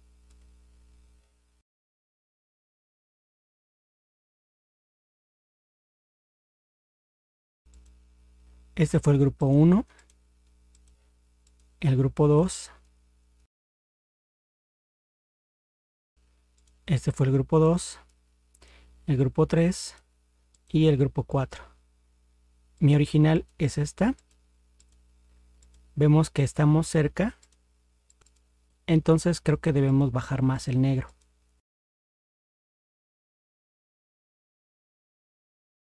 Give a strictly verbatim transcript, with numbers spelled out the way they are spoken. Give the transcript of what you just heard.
Este fue el grupo uno. El grupo dos. Este fue el grupo dos. El grupo tres. Y el grupo cuatro. Mi original es esta. Vemos que estamos cerca. Entonces creo que debemos bajar más el negro.